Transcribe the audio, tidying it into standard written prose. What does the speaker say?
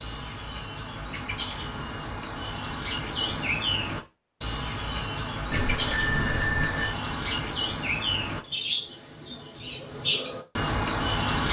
(no speech)